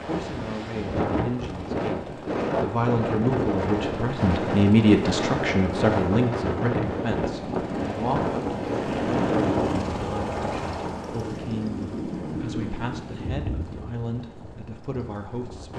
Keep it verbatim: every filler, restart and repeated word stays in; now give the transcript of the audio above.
Forcing our way down engines, the violent removal of which threatened the immediate destruction of several links of printing fence, Walcott overcame as we passed the head of the island at the foot of our host's